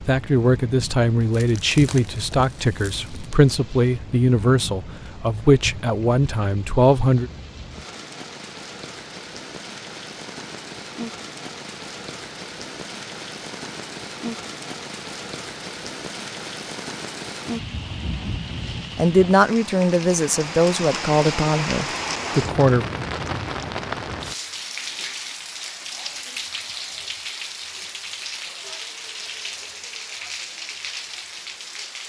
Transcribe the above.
Factory work at this time related chiefly to stock tickers, principally the Universal, of which at one time 1,200. And did not return the visits of those who had called upon her. The corner.